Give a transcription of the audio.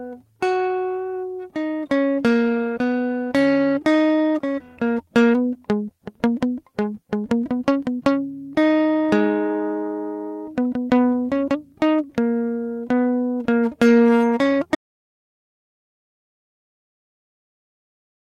(no speech)